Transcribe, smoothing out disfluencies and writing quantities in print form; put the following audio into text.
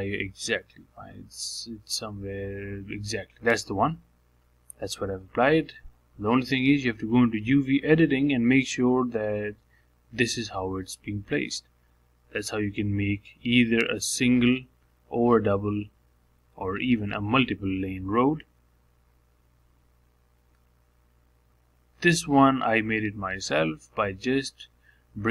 exactly fine. It's somewhere exactly. That's the one. That's what I've applied. The only thing is you have to go into UV editing and make sure that this is how it's being placed. That's how you can make either a single or a double or even a multiple lane road. This one I made it myself by just